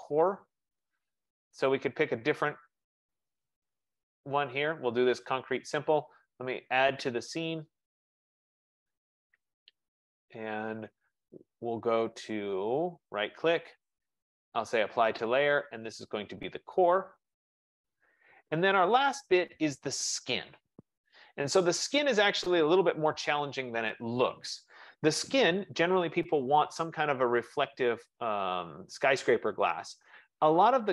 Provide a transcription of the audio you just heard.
core. So we could pick a different one here. We'll do this concrete simple. Let me add to the scene. And we'll go to right click. I'll say apply to layer, and this is going to be the core. And then our last bit is the skin. And so the skin is actually a little bit more challenging than it looks. The skin, generally people want some kind of a reflective skyscraper glass. A lot of the